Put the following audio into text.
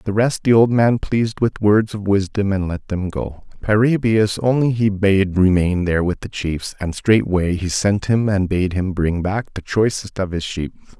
The rest the old man pleased with words of wisdom, and let them go. Paraebius only he bade remain there with the chiefs, and straightway he sent him and bade him bring back the choicest of his sheep.